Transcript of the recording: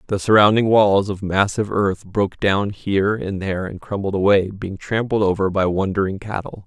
The surrounding walls of massive earth broke down here and there and crumbled away, being trampled over by wandering cattle.